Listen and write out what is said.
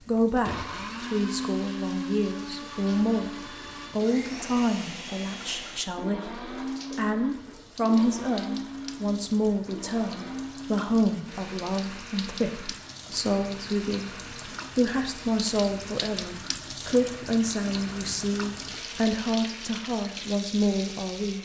Go back 80 long years or more, old Time the latch shall lift, and from his urn once more return, the home of love and thrift. Soul to thee, who hast my soul forever, cliff and sand receive, and heart to heart once more are we.